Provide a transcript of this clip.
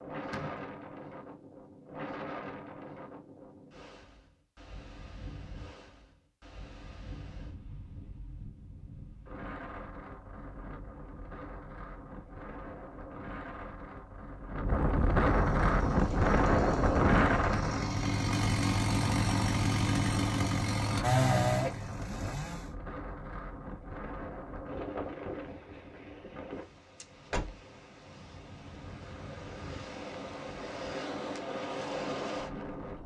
(no speech)